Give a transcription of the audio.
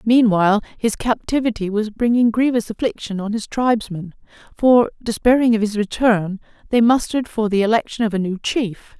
Meanwhile, his captivity was bringing grievous affliction on his tribesmen, for, despairing of his return, they mustered for the election of a new chief,